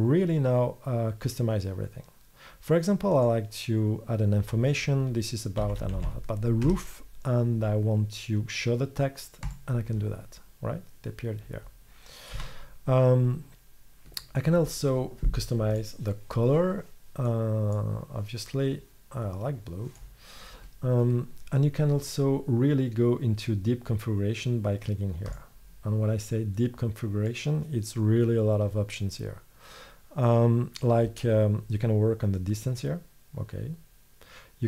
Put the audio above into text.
really now customize everything. For example, I like to add an information. This is about, I don't know, about the roof, and I want to show the text, and I can do that, right? It appeared here. I can also customize the color. Obviously, I like blue. And you can also really go into deep configuration by clicking here. And when I say deep configuration, it's really a lot of options here. You can work on the distance here. Okay. You